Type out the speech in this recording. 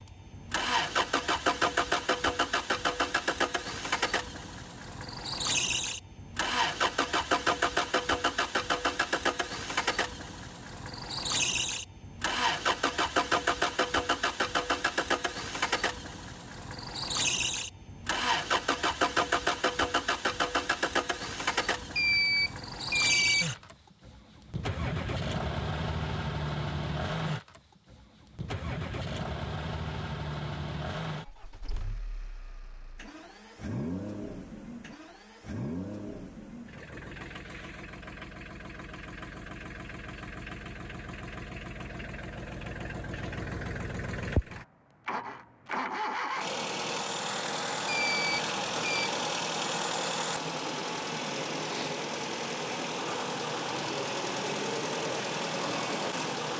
(no speech)